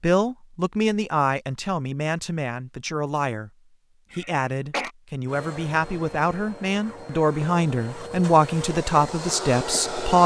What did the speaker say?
"Bill, look me in the eye and tell me man to man that you're a liar." He added, "Can you ever be happy without her, man?" Door behind her, and walking to the top of the steps, paused